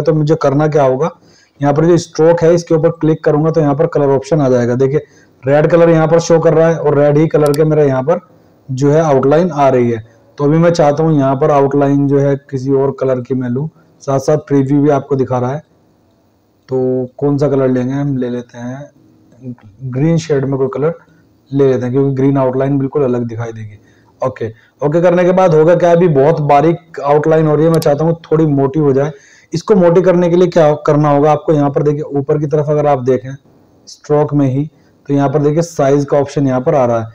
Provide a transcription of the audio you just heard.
तो मुझे करना क्या होगा, यहाँ पर जो स्ट्रोक है इसके ऊपर क्लिक करूंगा तो यहाँ पर कलर ऑप्शन आ जाएगा। देखिए रेड कलर यहाँ पर शो कर रहा है और रेड ही कलर के मेरा यहाँ पर जो है आउटलाइन आ रही है। तो अभी मैं चाहता हूँ यहाँ पर आउटलाइन जो है किसी और कलर की मैं लूँ, साथ साथ प्रीव्यू भी आपको दिखा रहा है। तो कौन सा कलर लेंगे, हम ले लेते हैं ग्रीन शेड में कोई कलर ले लेते हैं, क्योंकि ग्रीन आउटलाइन बिल्कुल अलग दिखाई देगी। ओके करने के बाद होगा क्या, अभी बहुत बारीक आउटलाइन हो रही है, मैं चाहता हूँ थोड़ी मोटी हो जाए। इसको मोटी करने के लिए क्या करना होगा आपको, यहाँ पर देखिए ऊपर की तरफ अगर आप देखें स्ट्रोक में ही, तो यहाँ पर देखिए साइज का ऑप्शन यहाँ पर आ रहा है।